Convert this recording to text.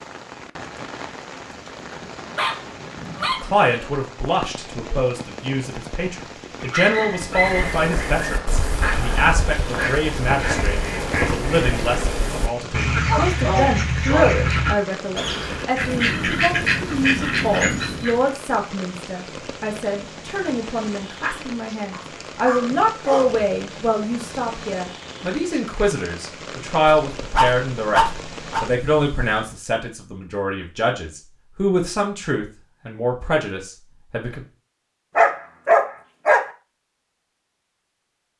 Client would have blushed to oppose the views of his patron. The general was followed by his veterans, and the aspect of a brave magistrate was a living lesson for them all to do. Mr. Dent rode, I recollect, at the music hall, Lord Southminster. I said, turning upon him and clasping my hand, I will not go away while you stop here. Now these inquisitors, the trial was prepared and direct, but they could only pronounce the sentence of the majority of judges, who with some truth and more prejudice had become